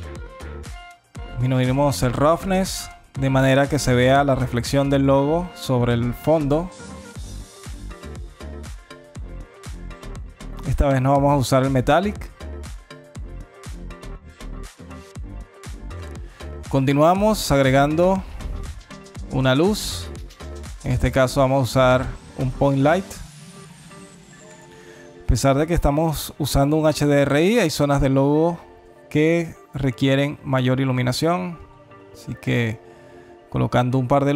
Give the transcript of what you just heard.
Disminuiremos el roughness de manera que se vea la reflexión del logo sobre el fondo. Esta vez no vamos a usar el metallic. Continuamos agregando una luz. En este caso vamos a usar un point light. A pesar de que estamos usando un HDRI, hay zonas del logo que requieren mayor iluminación. Así que colocando un par de